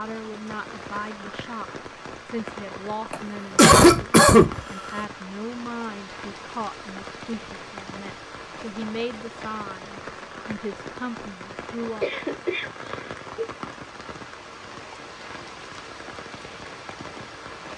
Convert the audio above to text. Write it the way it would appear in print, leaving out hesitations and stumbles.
Otter would not abide the shock, since he had lost men and had no mind to be caught in the twinkling of the net. So he made the sign, and his company flew off.